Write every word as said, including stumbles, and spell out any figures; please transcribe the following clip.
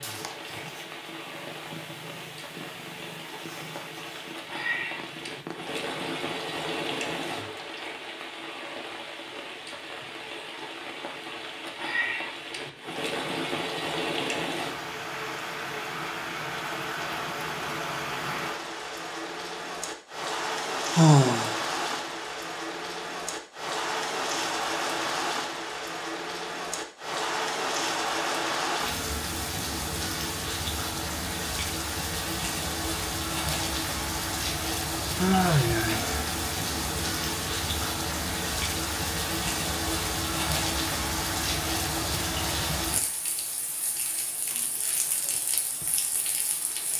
(no speech)